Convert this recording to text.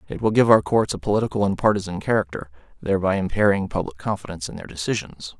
It will give our courts a political and partisan character, thereby impairing public confidence in their decisions.